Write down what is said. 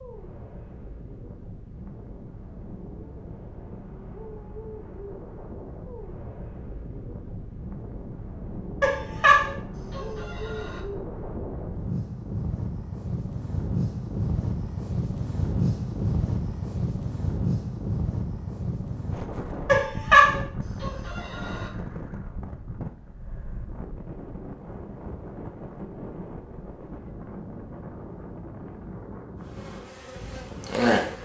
Alright.